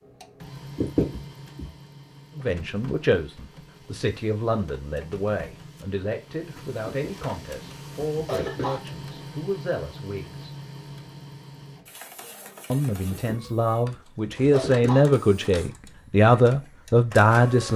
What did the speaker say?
Convention were chosen. The City of London led the way, and elected, without any contest, 4 great merchants who were zealous Whigs. One of intense love, which hearsay never could shake, the other of dire dislike.